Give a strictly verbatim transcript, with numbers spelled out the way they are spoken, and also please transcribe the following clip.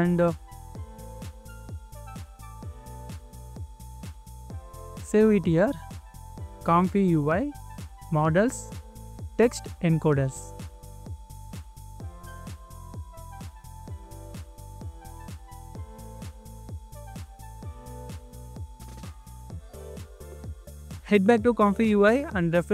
and uh, save it here. Comfy U I, models, text encoders. Head back to Comfy U I and refresh